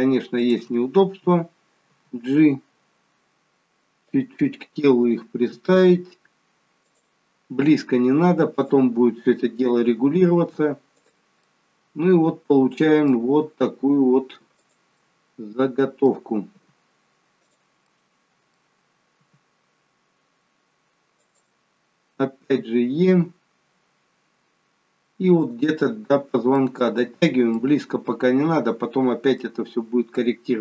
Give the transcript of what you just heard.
Конечно, есть неудобства. G. Чуть-чуть к телу их приставить. Близко не надо. Потом будет все это дело регулироваться. Ну и вот получаем вот такую вот заготовку. Опять же Е. И вот где-то до позвонка дотягиваем. Близко пока не надо. Потом опять это все будет корректировать.